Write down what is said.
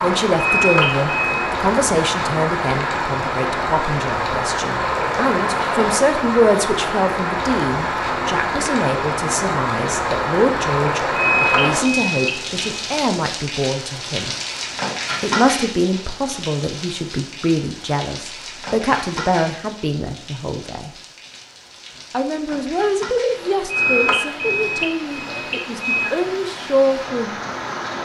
When she left the drawing room, the conversation turned again upon the great Popinjay question, and, from certain words which fell from the Dean, Jack was enabled to surmise that Lord George had reason to hope that an heir might be born to him. It must have been impossible that he should be really jealous, though Captain De Baron had been there the whole day. I remember as well as I believe yesterday, Sir Henry told me it was the only sure thing.